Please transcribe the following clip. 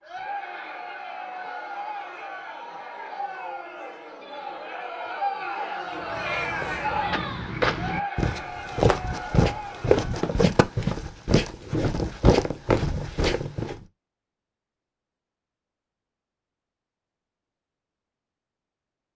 (no speech)